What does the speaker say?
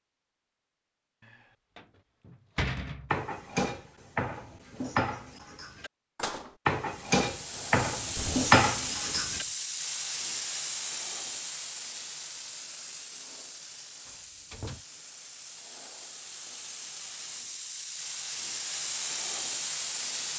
(no speech)